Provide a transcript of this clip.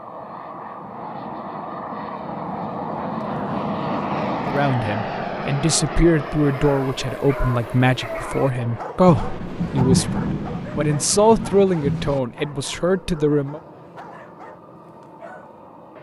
around him and disappeared through a door which had opened like magic before him. "Go," he whispered, but in so thrilling a tone it was heard to the remote.